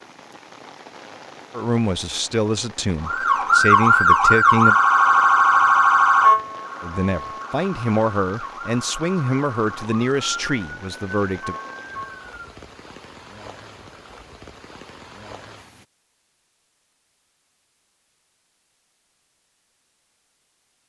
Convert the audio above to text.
The room was as still as a tomb, saving for the ticking of the never. Find him or her, and swing him or her to the nearest tree, was the verdict of...